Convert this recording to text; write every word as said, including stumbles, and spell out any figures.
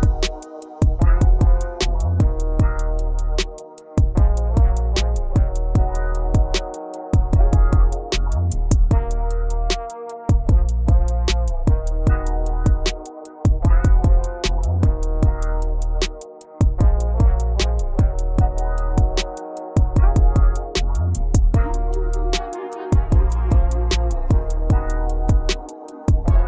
(no speech)